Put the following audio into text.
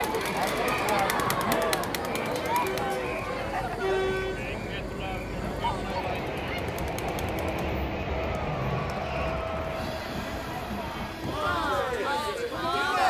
(no speech)